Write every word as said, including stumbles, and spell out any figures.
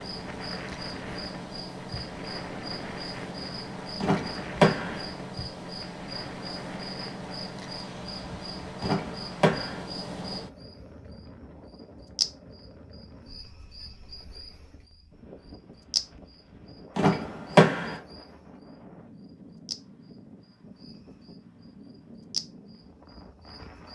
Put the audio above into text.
(no speech)